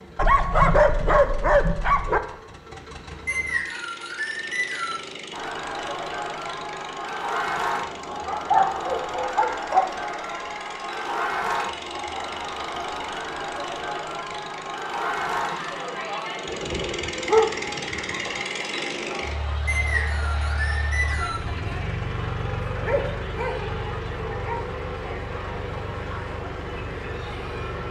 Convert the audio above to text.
(no speech)